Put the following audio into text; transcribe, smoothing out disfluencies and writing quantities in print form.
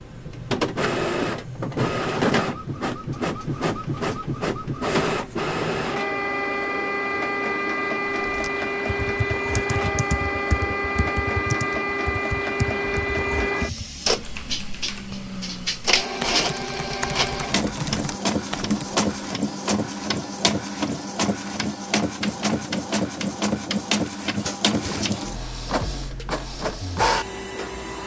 (no speech)